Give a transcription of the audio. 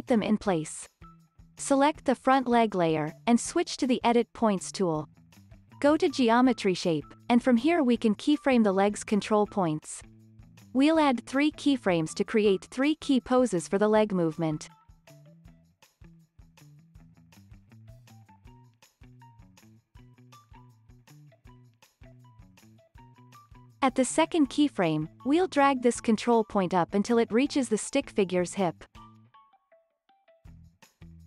them in place. Select the front leg layer, and switch to the Edit Points tool. Go to Geometry Shape, and from here we can keyframe the leg's control points. We'll add 3 keyframes to create 3 key poses for the leg movement. At the second keyframe, we'll drag this control point up until it reaches the stick figure's hip.